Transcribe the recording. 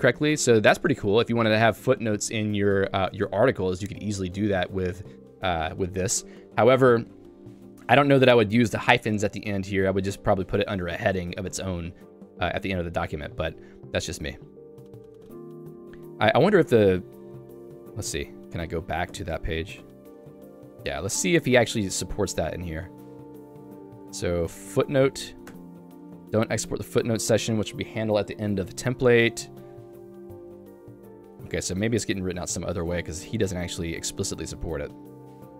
correctly. So that's pretty cool. If you wanted to have footnotes in your articles, you could easily do that with this. However, I don't know that I would use the hyphens at the end here. I would just probably put it under a heading of its own at the end of the document, but that's just me. I wonder if let's see, can I go back to that page? Yeah, let's see if he actually supports that in here. So footnote, don't export the footnote session, which will be handled at the end of the template. Okay, so maybe it's getting written out some other way because he doesn't actually explicitly support it.